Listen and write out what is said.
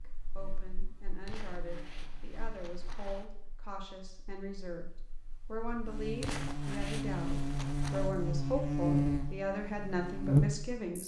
open, and unguarded. The other was cold, cautious, and reserved. Where one believed, the other doubted. Where one was hopeful, the other had nothing but misgivings.